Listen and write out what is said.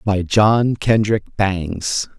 by John Kendrick Bangs.